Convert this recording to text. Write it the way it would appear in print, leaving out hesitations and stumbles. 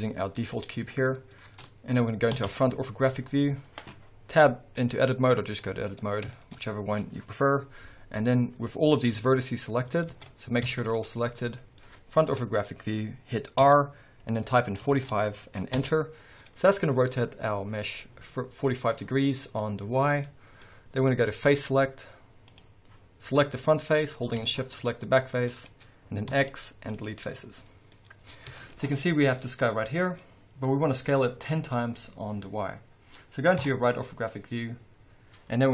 using our default cube here. And then we're going to go into our front orthographic view, tab into edit mode, or just go to edit mode, whichever one you prefer. And then with all of these vertices selected, so make sure they're all selected, front orthographic view, hit R, and then type in 45 and enter. So that's going to rotate our mesh 45 degrees on the Y. Then we're going to go to face select, select the front face, holding in shift, select the back face, and then X and delete faces. So you can see we have this guy right here, but we want to scale it 10 times on the Y. So go into your right orthographic view, and then